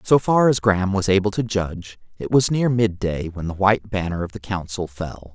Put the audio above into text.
So far as Graham was able to judge, it was near midday when the white banner of the council fell.